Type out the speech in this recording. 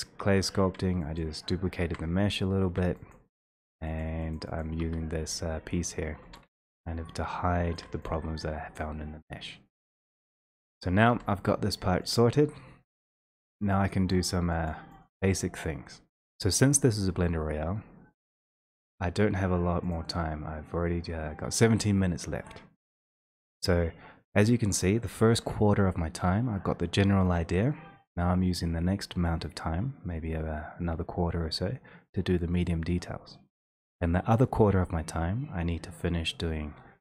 clay sculpting, I just duplicated the mesh a little bit, and I'm using this piece here kind of to hide the problems that I found in the mesh. So now I've got this part sorted. Now I can do some basic things. So since this is a Blender Royale, I don't have a lot more time. I've already got 17 minutes left. So as you can see, the first quarter of my time, I've got the general idea. Now I'm using the next amount of time, maybe another quarter or so, to do the medium details. And the other quarter of my time, I need to finish doing